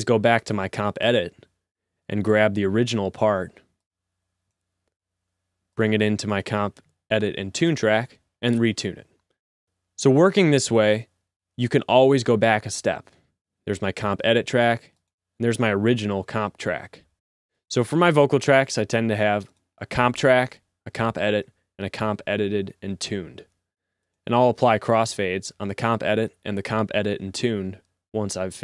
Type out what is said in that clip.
Go back to my comp edit and grab the original part, bring it into my comp edit and tune track, and retune it. So working this way, you can always go back a step. There's my comp edit track, and there's my original comp track. So for my vocal tracks, I tend to have a comp track, a comp edit, and a comp edited and tuned. And I'll apply crossfades on the comp edit and the comp edit and tuned once I've finished.